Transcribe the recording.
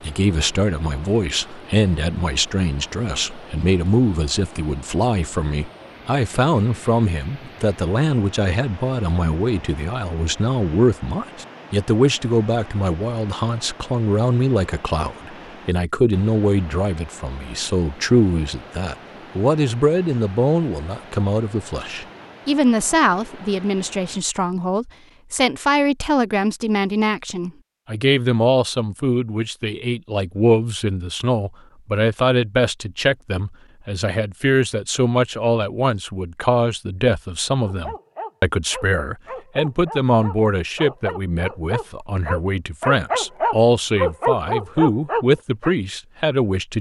They gave a start at my voice and at my strange dress, and made a move as if they would fly from me. I found from him that the land which I had bought on my way to the isle was now worth much, yet the wish to go back to my wild haunts clung round me like a cloud, and I could in no way drive it from me, so true is it that what is bred in the bone will not come out of the flesh. Even the South, the administration's stronghold, sent fiery telegrams demanding action. I gave them all some food which they ate like wolves in the snow, but I thought it best to check them, as I had fears that so much all at once would cause the death of some of them I could spare, and put them on board a ship that we met with on her way to France, all save 5 who, with the priest, had a wish to